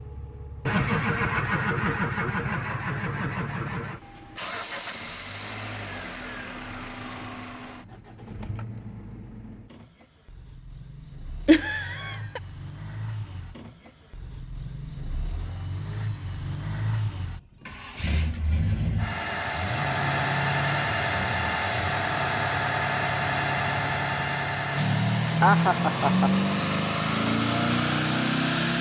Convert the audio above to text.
(no speech)